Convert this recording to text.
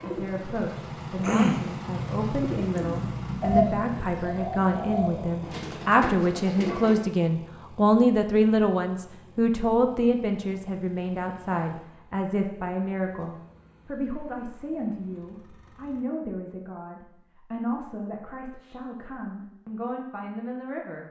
At their approach, the mountain had opened in little, and the bagpiper had gone in with them, after which it had closed again. Only the three little ones who told the adventures had remained outside, as if by a miracle. "For behold, I say unto you, I know there is a God, and also that Christ shall come." "Then go and find them in the river."